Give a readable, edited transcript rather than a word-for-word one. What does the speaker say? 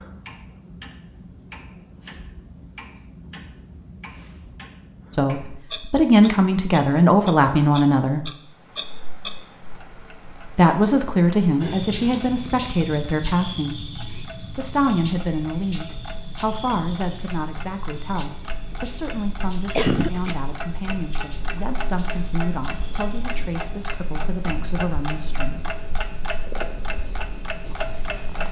but again coming together and overlapping one another. That was as clear to him as if he had been a spectator at their passing. The stallion had been in the lead. How far, Zeb could not exactly tell, but certainly some distance beyond that of companionship. Zeb Stump continued on, till he had traced this cripple to the banks of a running stream.